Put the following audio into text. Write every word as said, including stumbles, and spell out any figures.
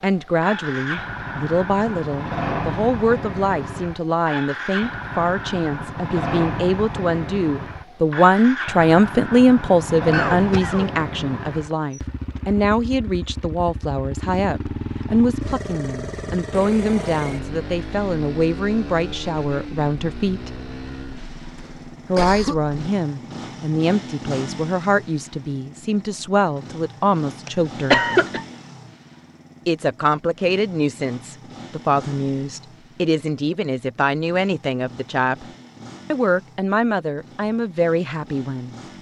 And gradually, little by little, the whole worth of life seemed to lie in the faint, far chance of his being able to undo the one triumphantly impulsive and unreasoning action of his life. And now he had reached the wallflowers high up, and was plucking them and throwing them down so that they fell in a wavering bright shower round her feet. Her eyes were on him, and the empty place where her heart used to be seemed to swell till it almost choked her. "It's a complicated nuisance," the father mused. "It isn't even as if I knew anything of the chap. My work and my mother, I am a very happy one.